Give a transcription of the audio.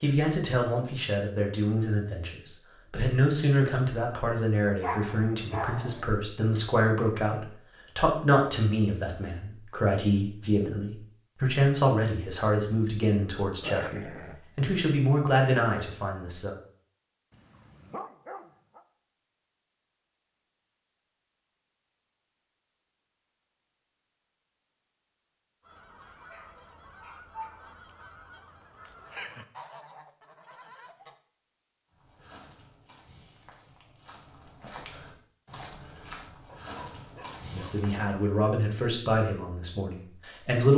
He began to tell Montfichet of their doings and adventures, but had no sooner come to that part of the narrative referring to the prince's purse than the Squire broke out: "Talk not to me of that man," cried he, vehemently. "Perchance already his heart is moved again towards Geoffrey, and who shall be more glad than I to find this so?" Than he had when Robin had first spied him on this morning, and little